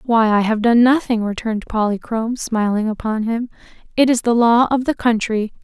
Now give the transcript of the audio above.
"Why, I have done nothing," returned Polychrome, smiling upon him. "It is the law of the country